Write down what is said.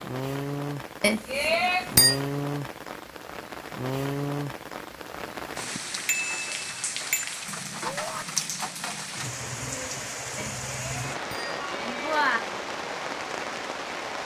(no speech)